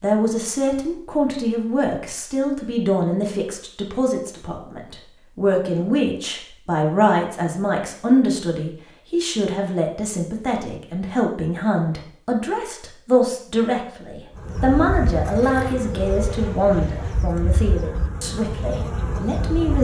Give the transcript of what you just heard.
There was a certain quantity of work still to be done in the fixed deposits department, work in which, by rights as Mike's understudy, he should have lent a sympathetic and helping hand. Addressed thus directly, the manager allowed his gaze to wander from the ceiling swiftly. "Let me